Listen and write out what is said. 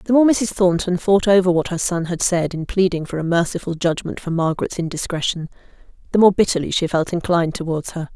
The more Mrs. Thornton thought over what her son had said in pleading for a merciful judgment for Margaret's indiscretion, the more bitterly she felt inclined towards her.